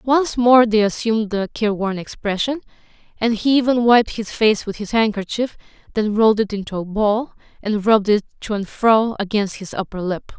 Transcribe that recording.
Once more they assumed the careworn expression, and he even wiped his face with his handkerchief, then rolled it into a ball and rubbed it to and fro against his upper lip.